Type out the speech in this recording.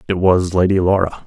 It was Lady Laura.